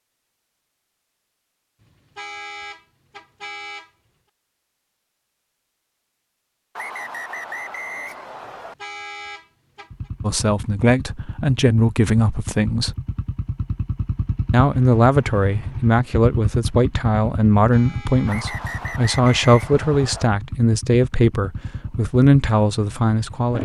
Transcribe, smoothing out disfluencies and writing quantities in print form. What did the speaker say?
or self-neglect and general giving up of things. Now in the lavatory, immaculate with its white tile and modern appointments, I saw a shelf literally stacked in this day of paper with linen towels of the finest quality.